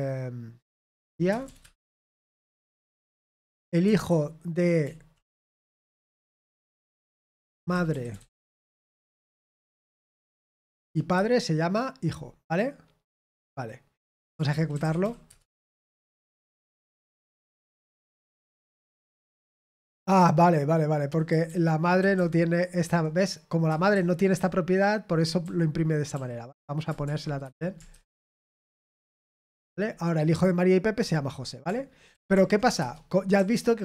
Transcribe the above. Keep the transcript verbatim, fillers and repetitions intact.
el hijo de madre y padre se llama hijo, ¿vale? Vale, vamos a ejecutarlo. Ah, vale, vale, vale, porque la madre no tiene esta, ¿ves? Como la madre no tiene esta propiedad, por eso lo imprime de esta manera. Vamos a ponérsela también. ¿Vale? Ahora el hijo de María y Pepe se llama José, ¿vale? Pero ¿qué pasa? Ya has visto que